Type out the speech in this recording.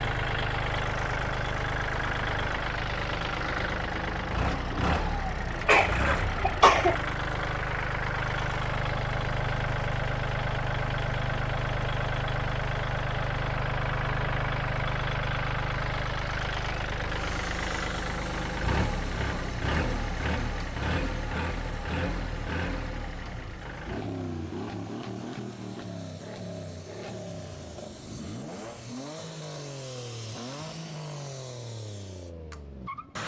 (no speech)